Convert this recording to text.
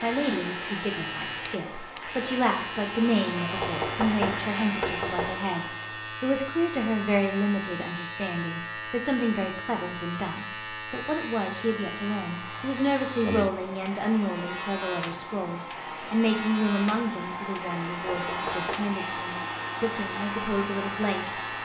My lady was too dignified to skip, but she laughed like the neighing of a horse, and waved her handkerchief above her head. It was clear to her very limited understanding that something very clever had been done, but what it was she had yet to learn. She was nervously rolling and unrolling several other scrolls, and making room among them for the one the warder had just handed to me, looking, I suppose, a little blank.